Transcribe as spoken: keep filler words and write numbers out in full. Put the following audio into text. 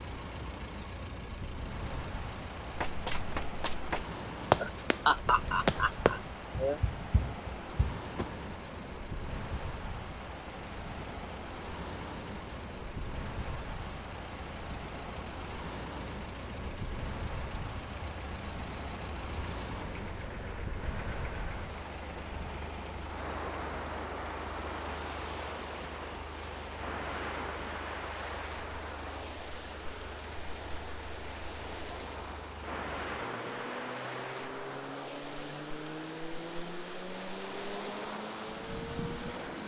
Yeah.